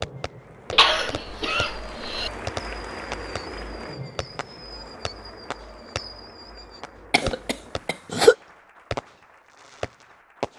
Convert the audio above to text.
(no speech)